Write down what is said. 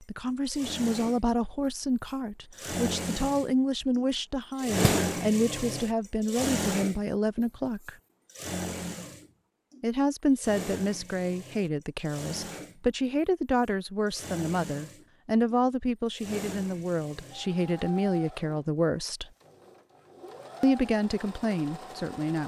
The conversation was all about a horse and cart, which the tall Englishman wished to hire, and which was to have been ready for him by 11 o'clock. It has been said that Miss Grey hated the Carrolls, but she hated the daughters worse than the mother, and of all the people she hated in the world, she hated Amelia Carroll the worst. Amelia began to complain, certainly not